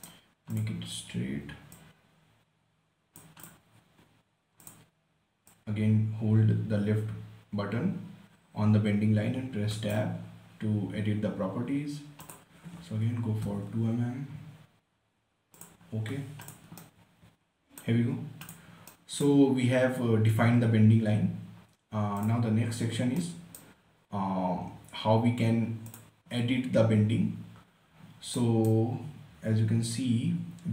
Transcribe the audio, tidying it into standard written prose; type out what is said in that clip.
make it straight. Again, hold the lift button on the bending line and press tab to edit the properties. So again, go for 2 mm. Okay, here we go. So we have defined the bending line. Now the next section is how we can edit the bending. So as you can see,